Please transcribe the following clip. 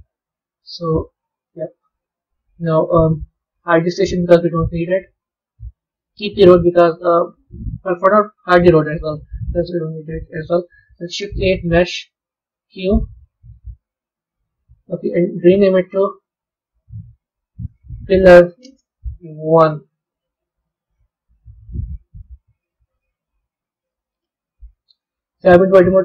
So yeah, now hide the station because we don't need it. Keep the road because for not hide the road as well because we don't need it as well. And Shift 8 mesh queue. Okay, and rename it to pillar 1. So I've been